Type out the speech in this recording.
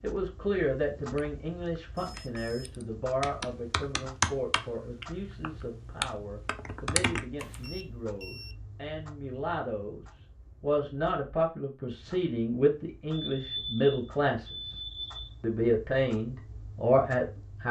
It was clear that to bring English functionaries to the bar of a criminal court for abuses of power committed against Negroes and mulattoes was not a popular proceeding with the English middle classes to be attained or at